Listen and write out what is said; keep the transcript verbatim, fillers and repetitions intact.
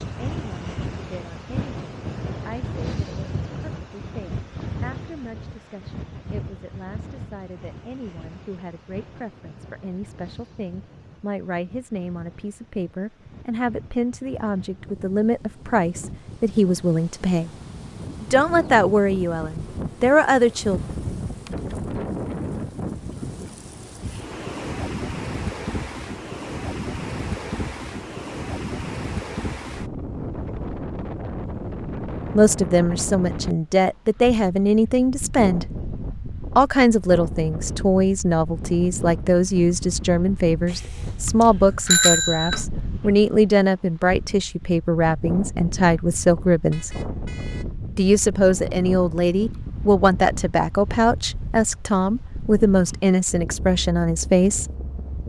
anyone wants to bid on anything, I say that it was perfectly safe. After much discussion, it was at last decided that anyone who had a great preference for any special thing might write his name on a piece of paper and have it pinned to the object with the limit of price that he was willing to pay. Don't let that worry you, Ellen. There are other children. Most of them are so much in debt that they haven't anything to spend. All kinds of little things, toys, novelties, like those used as German favors, small books and photographs, were neatly done up in bright tissue paper wrappings and tied with silk ribbons. "Do you suppose that any old lady will want that tobacco pouch?" asked Tom, with the most innocent expression on his face.